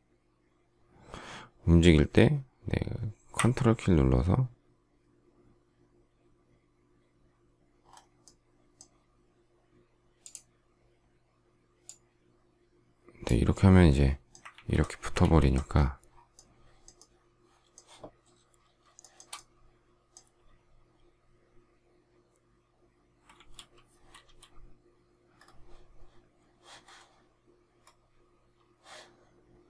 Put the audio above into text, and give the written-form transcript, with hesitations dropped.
움직일 때 컨트롤 키를 눌러서 이렇게 하면 이제 이렇게 붙어버리니까